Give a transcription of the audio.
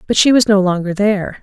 But she was no longer there.